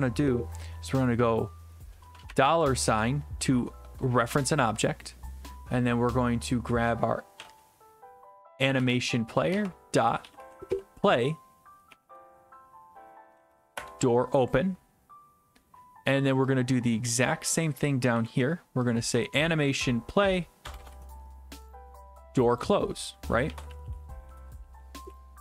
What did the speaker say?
going to do is we're going to go $sign to reference an object, and then we're going to grab our animation player dot play door open, and then we're going to do the exact same thing down here. We're going to say animation play door close, right?